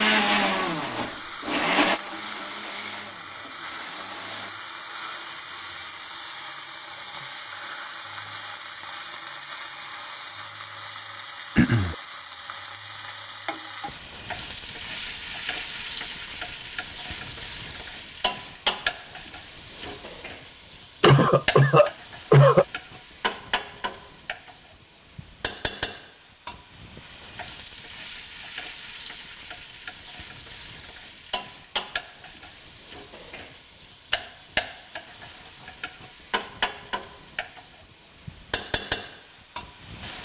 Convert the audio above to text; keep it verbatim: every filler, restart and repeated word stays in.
(no speech)